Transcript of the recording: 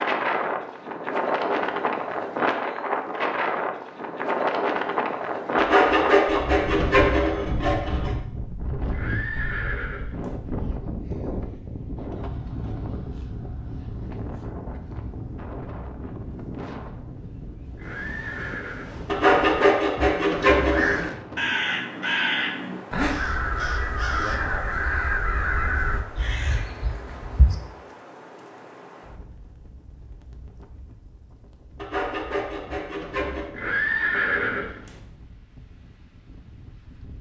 (no speech)